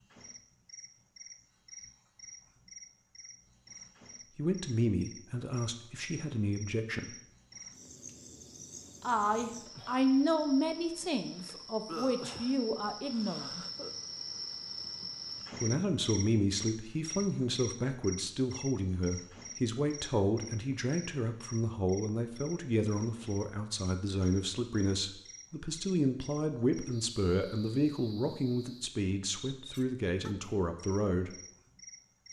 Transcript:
He went to Mimi and asked if she had any objection. I know many things of which you are ignorant. When Adam saw Mimi slip, he flung himself backwards, still holding her. His weight told, and he dragged her up from the hole, and they fell together on the floor outside the zone of slipperiness. The postilion plied whip and spur, and the vehicle, rocking with its speed, swept through the gate and tore up the road.